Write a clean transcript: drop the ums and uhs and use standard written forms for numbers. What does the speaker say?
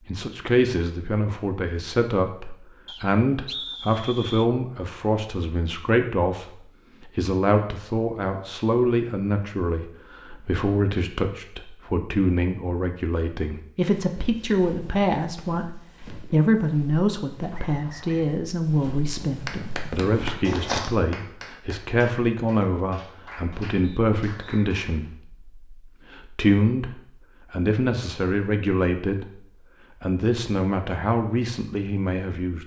In such cases, the pianoforte bay is set up and, after the film of frost has been scraped off, is allowed to thaw out slowly and naturally before it is touched for tuning or regulating. If it's a picture with a past, everybody knows what that past is and will respect it. Paderewski is to play is carefully gone over and put in perfect condition, tuned and if necessary regulated, and this no matter how recently he may have used